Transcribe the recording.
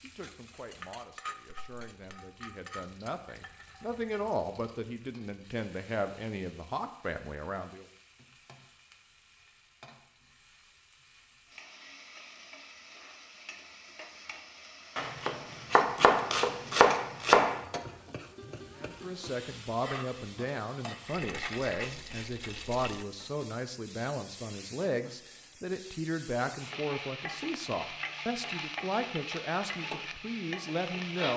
He took them quite modestly, assuring them that he had done nothing at all, but that he didn't intend to have any of the Hawk family around the for a second, bobbing up and down in the funniest way, as if his body was so nicely balanced on his legs that it teetered back and forth like a seesaw. Rescue the flycatcher asked me to please let him know